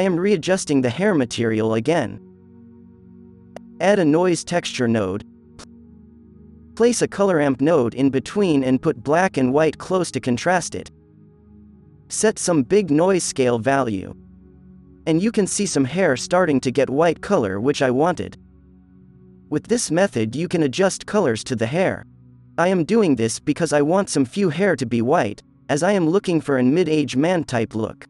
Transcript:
I am readjusting the hair material again. Add a noise texture node. Place a color amp node in between and put black and white close to contrast it. Set some big noise scale value. And you can see some hair starting to get white color, which I wanted. With this method you can adjust colors to the hair. I am doing this because I want some few hair to be white, as I am looking for a mid-age man type look.